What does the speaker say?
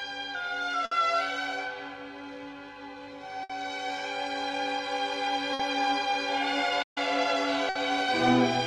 (no speech)